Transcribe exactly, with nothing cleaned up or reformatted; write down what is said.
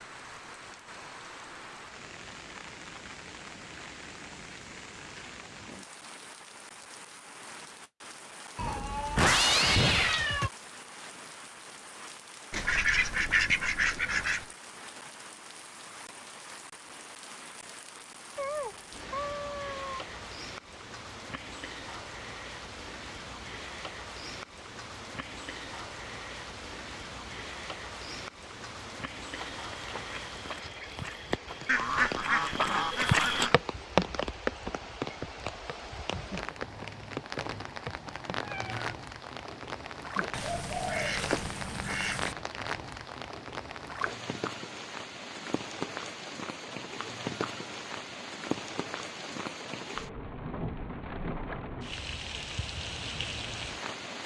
(no speech)